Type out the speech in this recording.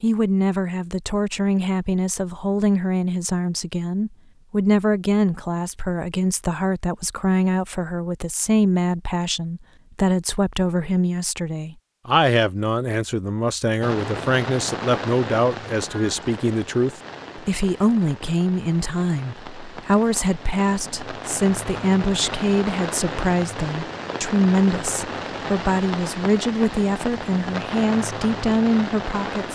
He would never have the torturing happiness of holding her in his arms again, would never again clasp her against the heart that was crying out for her with the same mad passion that had swept over him yesterday. "I have none," answered the mustanger with a frankness that left no doubt as to his speaking the truth. If he only came in time. Hours had passed since the ambuscade had surprised them. Tremendous. Her body was rigid with the effort, and her hands deep down in her pockets